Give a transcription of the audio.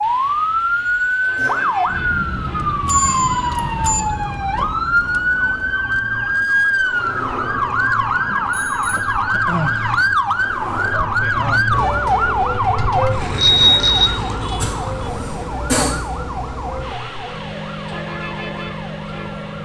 (no speech)